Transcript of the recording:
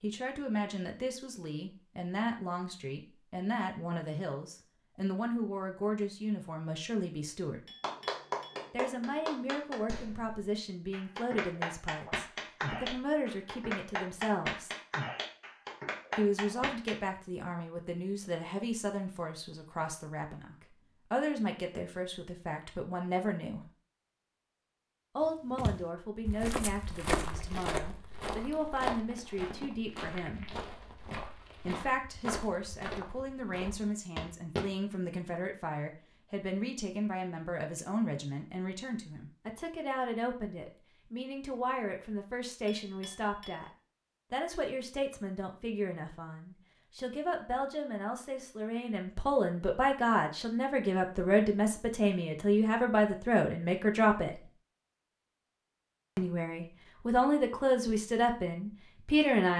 He tried to imagine that this was Lee, and that Longstreet, and that one of the Hills, and the one who wore a gorgeous uniform must surely be Stuart. There's a mighty miracle-working proposition being floated in these parts, but the promoters are keeping it to themselves. He was resolved to get back to the army with the news that a heavy Southern force was across the Rappahannock. Others might get there first with the fact, but one never knew. Old Mullendorf will be nosing after the business tomorrow, but he will find the mystery too deep for him. In fact, his horse, after pulling the reins from his hands and fleeing from the Confederate fire, had been retaken by a member of his own regiment and returned to him. I took it out and opened it, meaning to wire it from the first station we stopped at. That is what your statesmen don't figure enough on. She'll give up Belgium and Alsace-Lorraine and Poland, but by God, she'll never give up the road to Mesopotamia till you have her by the throat and make her drop it. January, with only the clothes we stood up in, Peter and I